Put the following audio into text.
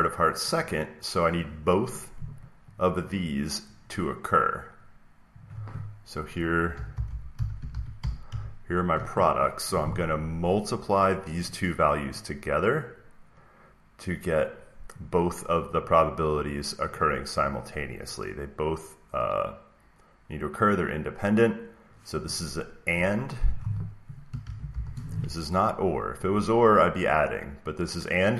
of hearts second, so I need both of these to occur. So here are my products. So I'm going to multiply these two values together to get both of the probabilities occurring simultaneously. They both need to occur. They're independent. So this is an and. This is not or. If it was or, I'd be adding. But this is and